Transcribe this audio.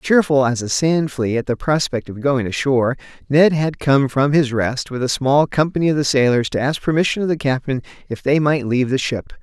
Cheerful as a sand flea at the prospect of going ashore, Ned had come from his rest with a small company of the sailors to ask permission of the captain if they might leave the ship.